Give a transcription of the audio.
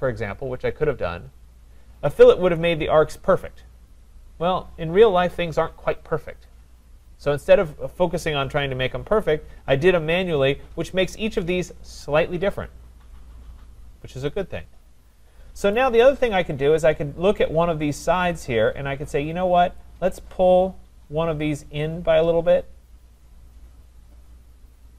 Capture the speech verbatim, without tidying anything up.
for example, which I could have done, a fillet would have made the arcs perfect. Well, in real life, things aren't quite perfect. So instead of focusing on trying to make them perfect, I did them manually, which makes each of these slightly different, which is a good thing. So now the other thing I could do is I could look at one of these sides here, and I could say, you know what, let's pull one of these in by a little bit.